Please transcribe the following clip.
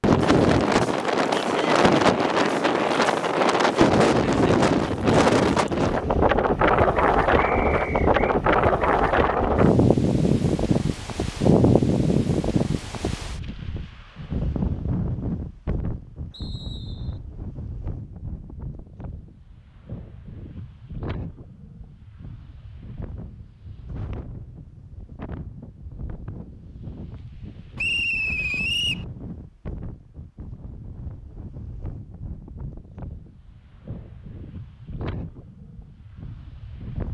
(no speech)